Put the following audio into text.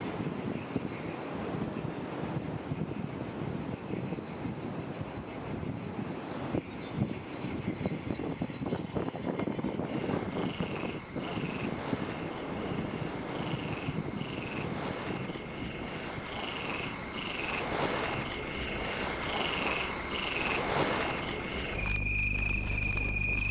(no speech)